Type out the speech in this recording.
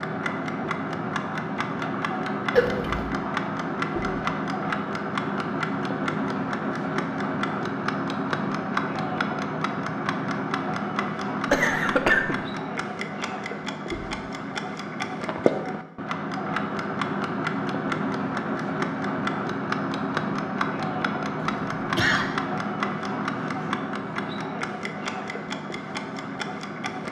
(no speech)